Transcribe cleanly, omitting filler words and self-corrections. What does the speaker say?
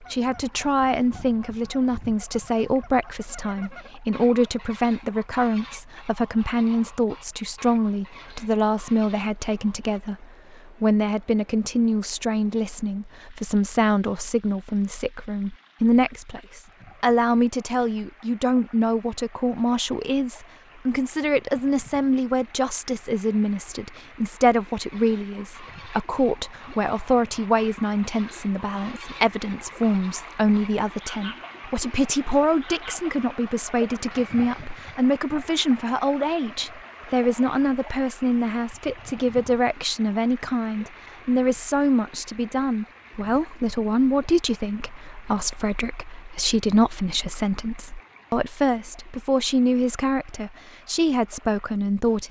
She had to try and think of little nothings to say all breakfast time in order to prevent the recurrence of her companion's thoughts too strongly to the last meal they had taken together, when there had been a continual strained listening for some sound or signal from the sick room. In the next place, allow me to tell you, you don't know what a court-martial is, and consider it as an assembly where justice is administered instead of what it really is, a court where authority weighs 9/10 in the balance and evidence forms only the other 10. What a pity poor old Dixon could not be persuaded to give me up and make a provision for her old age. There is not another person in the house fit to give a direction of any kind, and there is so much to be done. Well, little one, what did you think? Asked Frederick, as she did not finish her sentence. At first, before she knew his character, she had spoken and thought